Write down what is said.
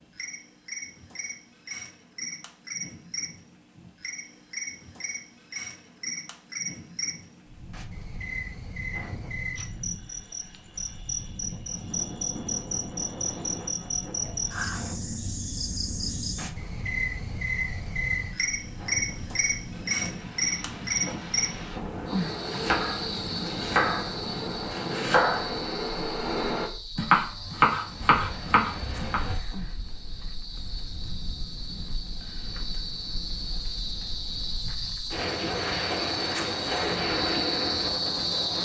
(no speech)